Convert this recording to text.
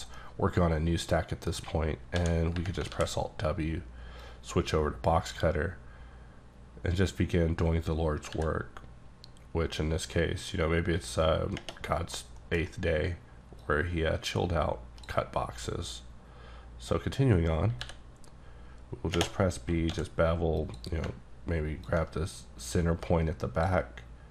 working on a new stack at this point, and we could just press Alt W, switch over to Box Cutter, and just begin doing the Lord's work, which in this case, you know, maybe it's God's 8th day where he chilled out, cut boxes. So continuing on, we'll just press B, just bevel, you know, maybe grab this center point at the back,